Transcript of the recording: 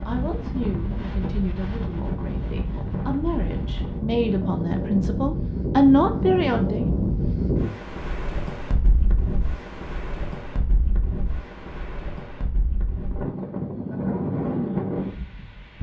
I once knew, he continued a little more gravely, a marriage made upon that principle, and not very daunting.